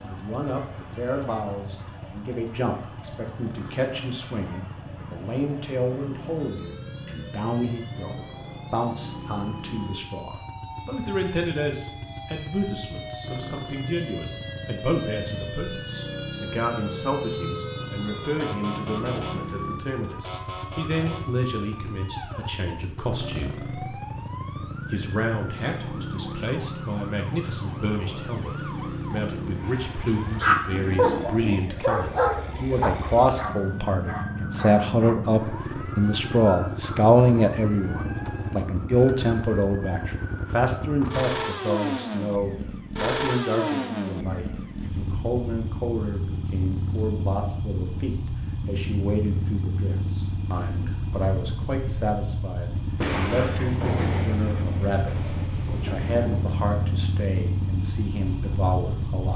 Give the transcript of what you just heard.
Run up the pair of boughs and give a jump, expecting to catch and swing. The lame tailwind hold you, and down he'd go, bounce onto the straw. Both are intended as advertisements of something genuine, and both answer the purpose. The guard insulted him and referred him to the management of the terminus. He then leisurely commenced a change of costume. His round hat was displaced by a magnificent burnished helmet, mounted with rich plumes of various brilliant colours. He was a cross-bold party and sat huddled up in the straw, scowling at everyone like an ill-tempered old bachelor. Faster and faster fell the snow, darker and darker in the night, and colder became poor blots of her feet as she waded through the drifts. But I was quite satisfied and left him with a dinner of rabbits, which I had the heart to stay and see him devour alive.